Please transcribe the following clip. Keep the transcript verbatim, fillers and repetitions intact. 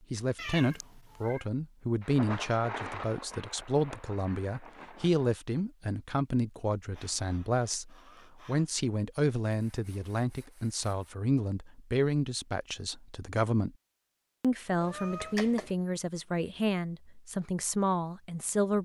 His lieutenant, Broughton, who had been in charge of the boats that explored the Columbia, here left him and accompanied Quadra to San Blas, whence he went overland to the Atlantic and sailed for England, bearing dispatches to the government. Fell from between the fingers of his right hand something small and silver